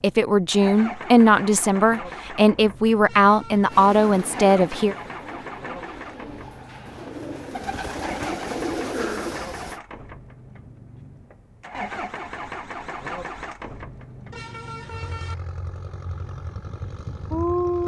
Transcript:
if it were June and not December, and if we were out in the auto instead of here.